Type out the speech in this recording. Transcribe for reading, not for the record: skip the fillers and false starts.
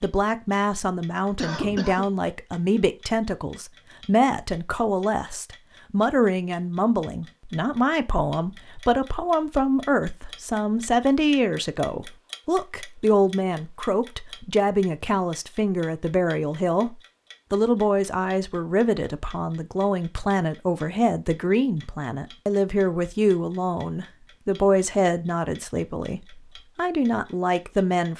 The black mass on the mountain came down like amoebic tentacles, met and coalesced, muttering and mumbling, not my poem, but a poem from Earth some 70 years ago. "Look," the old man croaked, jabbing a calloused finger at the burial hill. The little boy's eyes were riveted upon the glowing planet overhead, the green planet. "I live here with you alone." The boy's head nodded sleepily. "I do not like the men